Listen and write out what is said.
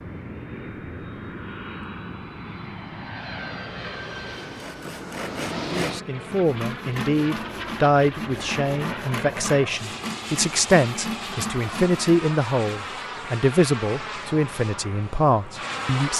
His informer, indeed, died with shame and vexation. Its extent is to infinity in the whole, and divisible to infinity in part.